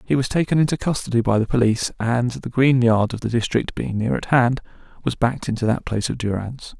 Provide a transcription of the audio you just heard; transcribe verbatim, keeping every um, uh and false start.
He was taken into custody by the police, and the Green Yard of the district, being near at hand, was backed into that place of durance.